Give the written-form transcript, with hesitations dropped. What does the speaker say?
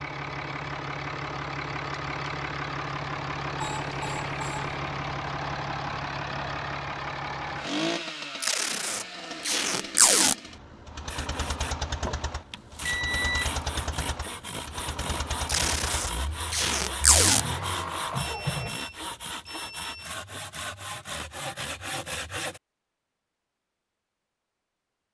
(no speech)